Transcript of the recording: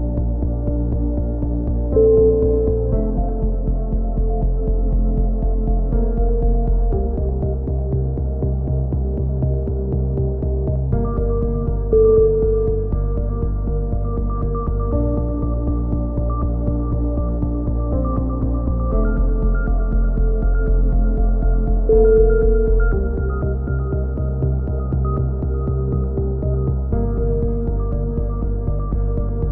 (no speech)